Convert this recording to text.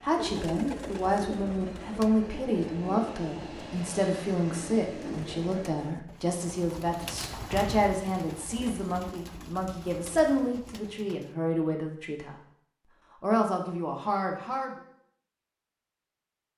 Had she been, the wise woman would have only pitied and loved her, instead of feeling sick when she looked at her. Just as he was about to stretch out his hand and seize the monkey gave a sudden leap to the tree and hurried away to the treetop. Or else I'll give you a hard